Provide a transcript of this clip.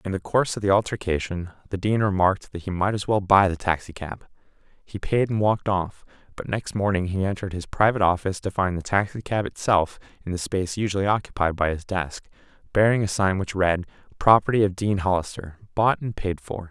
In the course of the altercation, the dean remarked that he might as well buy the taxicab. He paid and walked off, but next morning he entered his private office to find the taxicab itself in the space usually occupied by his desk, bearing a sign which read, "Property of Dean Hollister, bought and paid for."